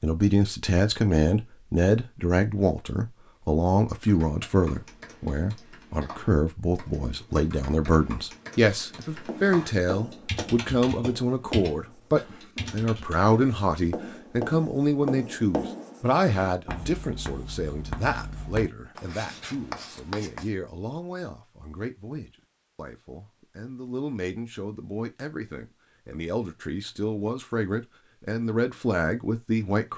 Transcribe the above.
In obedience to Tad's command, Ned dragged Walter along a few rods further, where, on a curve, both boys laid down their burdens. Yes, if a fairy tale would come of its own accord, but they are proud and haughty, and come only when they choose. But I had a different sort of sailing to that later, and that, too, for many a year, a long way off, on great voyages. Delightful, and the little maiden showed the boy everything, and the elder tree still was fragrant, and the red flag with the white